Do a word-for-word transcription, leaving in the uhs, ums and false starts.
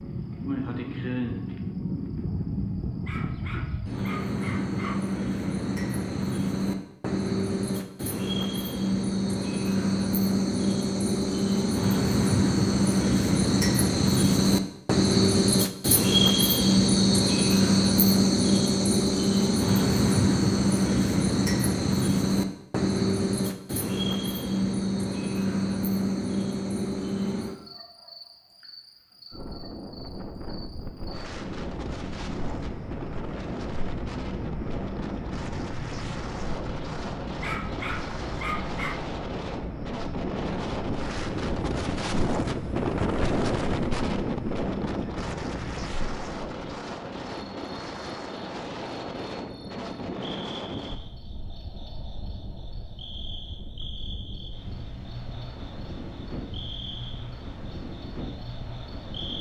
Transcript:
Oh, ich hatte Grillen.